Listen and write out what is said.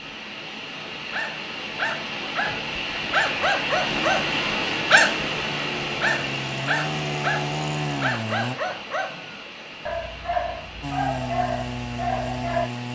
(no speech)